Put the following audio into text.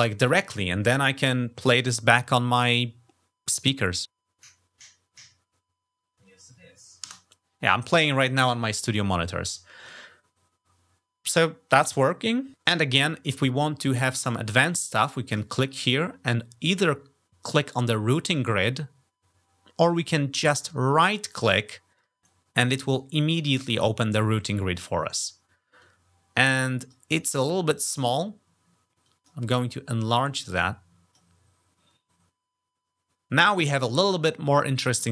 like directly, and then I can play this back on my speakers. Yes, it is. Yeah, I'm playing right now on my studio monitors. So that's working. And again, if we want to have some advanced stuff, we can click here and either click on the routing grid, or we can just right click and it will immediately open the routing grid for us. And it's a little bit small. I'm going to enlarge that. Now we have a little bit more interesting